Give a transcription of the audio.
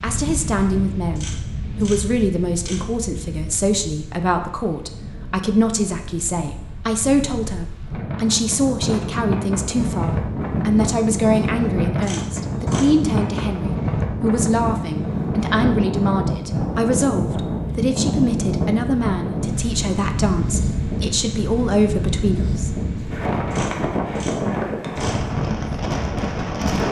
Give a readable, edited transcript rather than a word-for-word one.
As to his standing with Mary, who was really the most important figure socially about the court, I could not exactly say. I so told her, and she saw she had carried things too far, and that I was growing angry in earnest. The Queen turned to Henry, who was laughing, and angrily demanded. I resolved that if she permitted another man to teach her that dance, it should be all over between us.